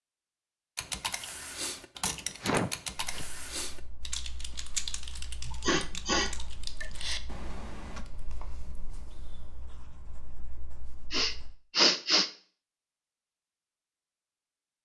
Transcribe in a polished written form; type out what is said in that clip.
(no speech)